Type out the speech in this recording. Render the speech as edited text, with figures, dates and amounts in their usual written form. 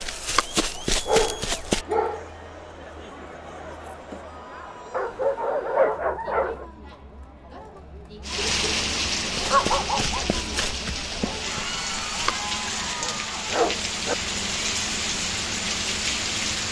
(no speech)